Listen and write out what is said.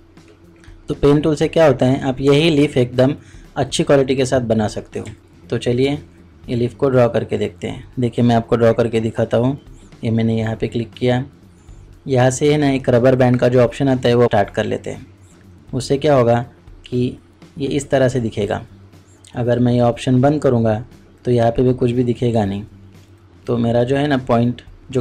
तो pen tool से क्या होता है, आप यही लीफ एकदम अच्छी क्वालिटी के साथ बना सकते हो। तो चलिए ये लीफ को ड्रॉ करके देखते हैं। देखिए मैं आपको ड्रॉ करके दिखाता हूँ। ये मैंने यहाँ पे क्लिक किया, यहाँ से है ना एक रबर बैंड का जो ऑप्शन आता है वो स्टार्ट कर लेते हैं। उससे क्या होगा कि ये इस तरह से दिखेगा। अगर मैं ये ऑप्शन बंद करूँगा तो यहाँ पे भी कुछ भी दिखेगा नहीं। तो मेरा जो है ना पॉइंट